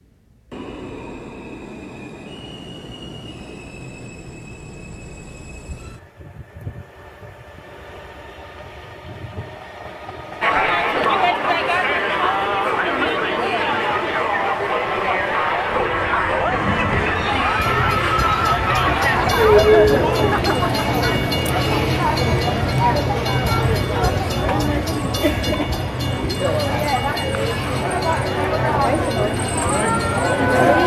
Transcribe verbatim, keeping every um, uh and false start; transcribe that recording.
(no speech)